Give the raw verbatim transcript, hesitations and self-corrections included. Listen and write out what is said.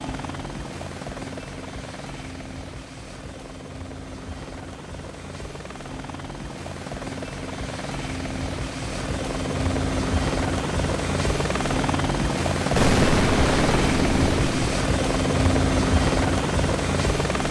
(no speech)